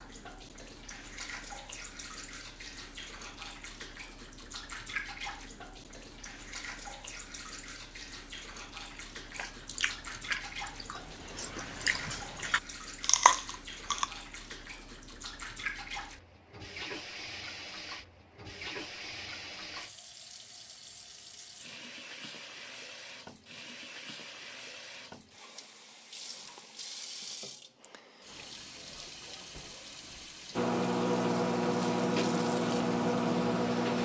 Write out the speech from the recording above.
(no speech)